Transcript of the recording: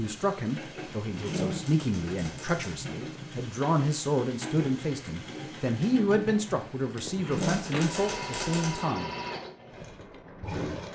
who struck him, though he did so sneakingly and treacherously, had drawn his sword and stood and faced him, then he who had been struck would have received offense and insult at the same time.